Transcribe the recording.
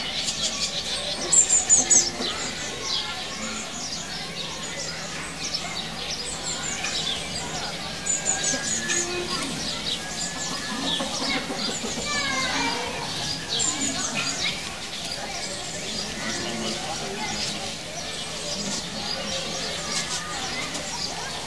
(no speech)